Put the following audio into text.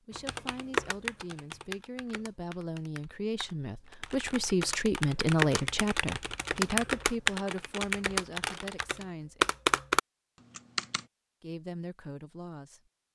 We shall find these elder demons figuring in the Babylonian creation myth, which receives treatment in a later chapter. He taught the people how to form and use alphabetic signs, gave them their code of laws.